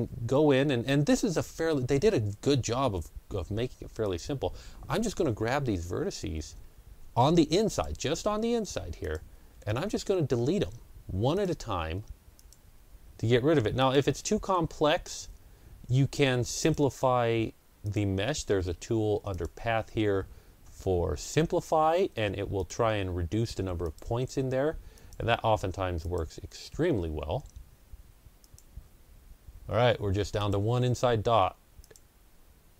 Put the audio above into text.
go in, and this is they did a good job of making it fairly simple. I'm just going to grab these vertices on the inside, just on the inside here, and I'm just going to delete them one at a time to get rid of it. Now, if it's too complex, you can simplify the mesh. There's a tool under Path here for Simplify, and it will try and reduce the number of points in there, and that oftentimes works extremely well. All right, we're just down to one inside dot.